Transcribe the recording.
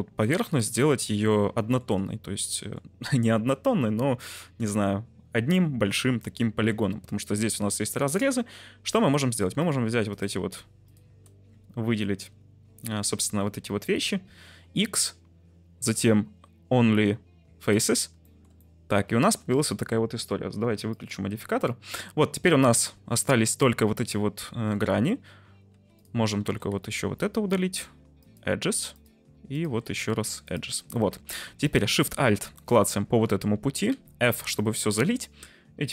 поверхность, сделать ее однотонной. То есть не однотонной, но, не знаю, одним большим таким полигоном. Потому что здесь у нас есть разрезы. Что мы можем сделать? Мы можем взять вот эти вот, выделить, собственно, вот эти вот вещи. X, затем only faces. Так, и у нас появилась вот такая вот история. Давайте выключу модификатор. Вот, теперь у нас остались только вот эти вот грани. Можем только вот еще вот это удалить. Edges. И вот еще раз edges. Вот. Теперь Shift-Alt клацаем по вот этому пути. F, чтобы все залить.